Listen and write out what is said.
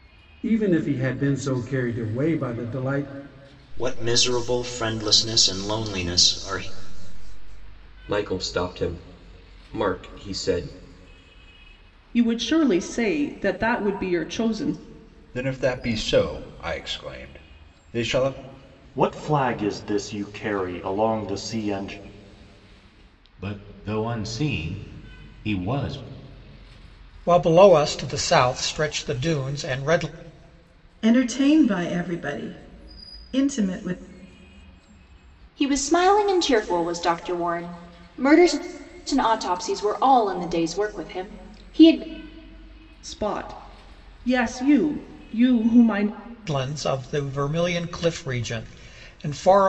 even if he had been so carried away by the delight. What miserable friendlessness and loneliness are... Michael stopped him. "Mark," he said. "You would surely say that that would be your chosen." "Then if that be so," I exclaimed, "they shall have..." "What flag is this you carry along the sea and..." But though unseen, he was. While below us to the south stretched the dunes and red... Entertained by everybody, intimate with... He was smiling and cheerful, was Dr. Warren. Murders and autopsies were all in the day's work with him. He had... Spot. Yes, you whom I... ...of the Vermilion Cliff region, and far